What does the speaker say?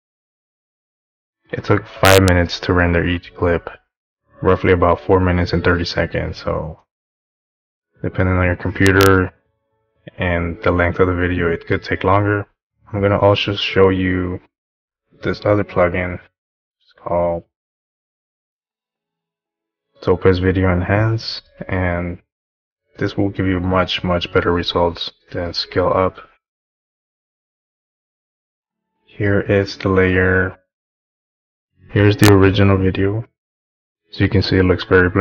It took 5 minutes to render each clip, roughly about 4 minutes and 30 seconds, so depending on your computer and the length of the video, it could take longer. I'm going to also show you this other plugin. It's called Topaz Video Enhance, and this will give you much better results than Scale Up. Here is the layer. Here's the original video. So you can see it looks very blurry.